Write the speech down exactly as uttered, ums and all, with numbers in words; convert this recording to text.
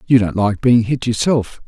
You don't like being hit yourself.